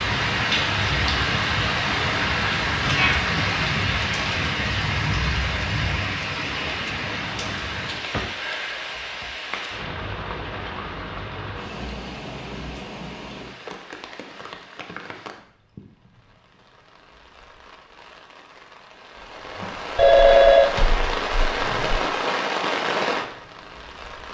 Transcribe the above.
(no speech)